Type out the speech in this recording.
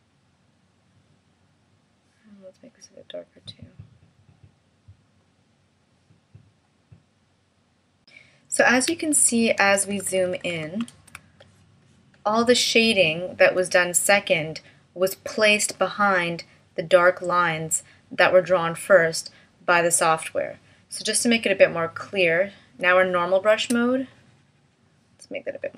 Let's make this a bit darker too. So as you can see, as we zoom in, all the shading that was done second was placed behind the dark lines that were drawn first by the software. So just to make it a bit more clear, now we're in normal brush mode. Let's make that a bit